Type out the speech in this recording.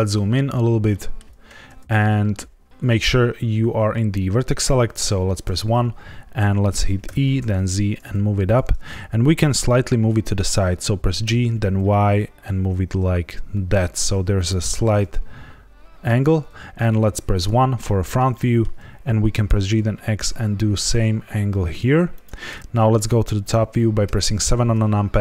zoom in a little bit and make sure you are in the vertex select. So let's press 1 and let's hit E, then Z and move it up. And we can slightly move it to the side. So press G, then Y and move it like that. So there's a slight angle. And let's press 1 for a front view. And we can press G, then X and do same angle here. Now let's go to the top view by pressing 7 on the numpad.